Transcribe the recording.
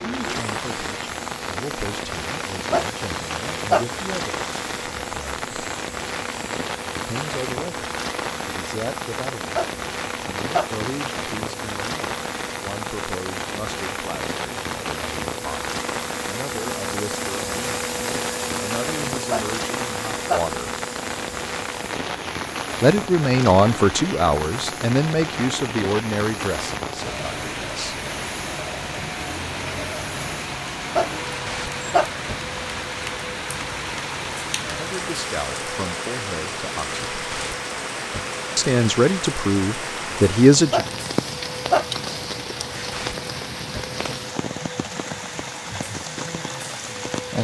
Depends on the weather. Exactly about it. One proposed mustard plaster, another a blister on the another was immersion in hot water. Let it remain on for 2 hours and then make use of the ordinary dressings of onions. Cover the scalp from forehead to occiput. Stands ready to prove that he is a